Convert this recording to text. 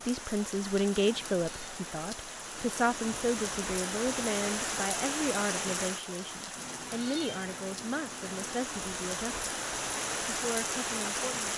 These princes would engage Philip, he thought, to soften so disagreeable a demand by every art of negotiation, and many articles must of necessity be adjusted before such an important